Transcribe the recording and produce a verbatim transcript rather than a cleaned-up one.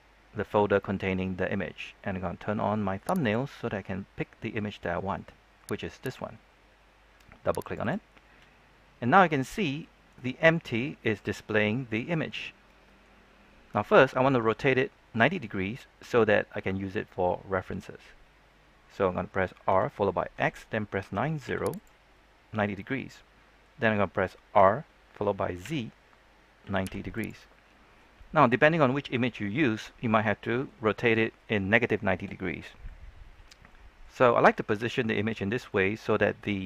the folder containing the image, and I'm going to turn on my thumbnails so that I can pick the image that I want, which is this one. Double click on it, and now I can see the empty is displaying the image. Now first I want to rotate it ninety degrees so that I can use it for references. So I'm going to press R followed by X, then press ninety, ninety degrees. Then I'm going to press R followed by Z, ninety degrees. Now depending on which image you use, you might have to rotate it in negative ninety degrees. So I like to position the image in this way so that the